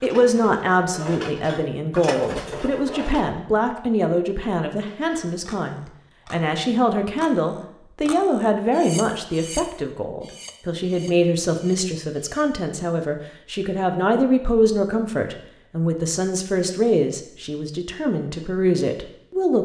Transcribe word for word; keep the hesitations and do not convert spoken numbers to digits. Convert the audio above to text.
It was not absolutely ebony and gold, but it was Japan, black and yellow Japan of the handsomest kind, and as she held her candle, the yellow had very much the effect of gold. Till she had made herself mistress of its contents, however, she could have neither repose nor comfort, and with the sun's first rays she was determined to peruse it. We'll look